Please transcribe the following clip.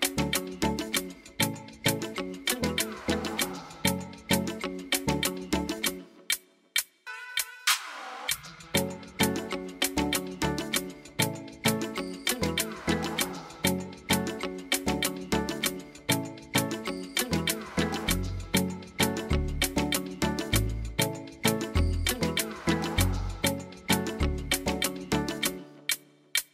(no speech)